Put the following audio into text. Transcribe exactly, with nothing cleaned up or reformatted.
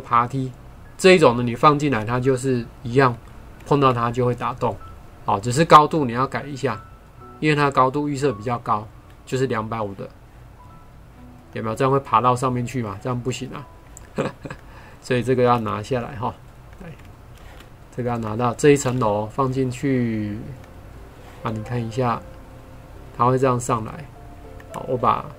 爬梯这一种的，你放进来它就是一样，碰到它就会打洞。好，只是高度你要改一下，因为它的高度预设比较高，就是两百五的，有没有？这样会爬到上面去嘛？这样不行啊，所以这个要拿下来哈。这个要拿到这一层楼放进去啊，你看一下，它会这样上来。好，我把